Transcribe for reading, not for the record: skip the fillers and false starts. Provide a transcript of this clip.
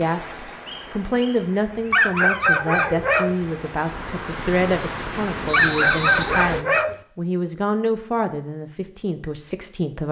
asked, complained of nothing so much as that destiny was about to cut the thread of its chronicle he was then compiling, when he was gone no farther than the 15th or 16th of